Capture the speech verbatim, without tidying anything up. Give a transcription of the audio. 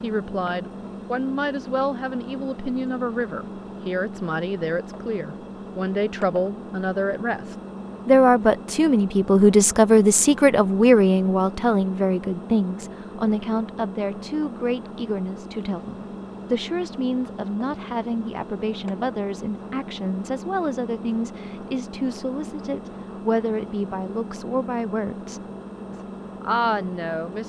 He replied, "One might as well have an evil opinion of a river. Here it's muddy, there it's clear. One day trouble, another at rest." There are but too many people who discover the secret of wearying while telling very good things, on account of their too great eagerness to tell them. The surest means of not having the approbation of others in actions as well as other things is to solicit it, whether it be by looks or by words. "Ah, no,